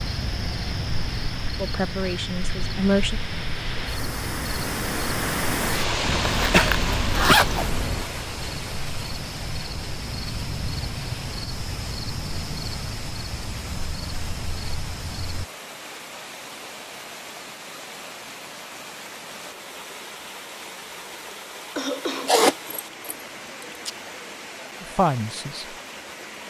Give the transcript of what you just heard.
for preparations, his emotion. Fine,